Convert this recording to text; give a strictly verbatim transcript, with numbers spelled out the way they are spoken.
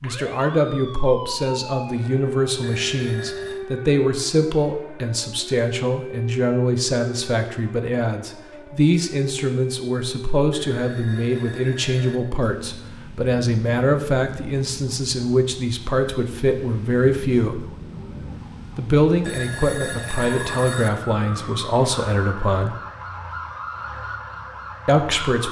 Mister R W Pope says of the universal machines that they were simple and substantial and generally satisfactory, but adds, these instruments were supposed to have been made with interchangeable parts, but as a matter of fact, the instances in which these parts would fit were very few. The building and equipment of private telegraph lines was also entered upon. Experts